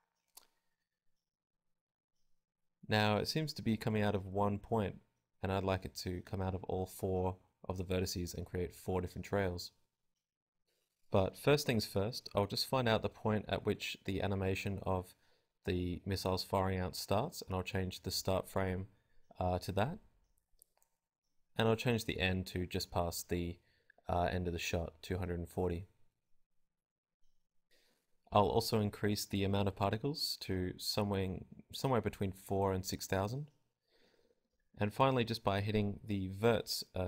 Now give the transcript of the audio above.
Now it seems to be coming out of one point, and I'd like it to come out of all 4 of the vertices and create 4 different trails. But first things first, I'll just find out the point at which the animation of the missiles firing out starts, and I'll change the start frame to that. And I'll change the end to just past the end of the shot, 240. I'll also increase the amount of particles to somewhere between 4,000 and 6,000. And finally, just by hitting the verts